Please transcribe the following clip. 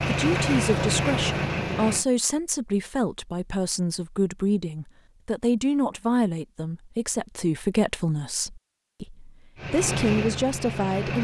The duties of discretion are so sensibly felt by persons of good breeding that they do not violate them except through forgetfulness. This king was justified in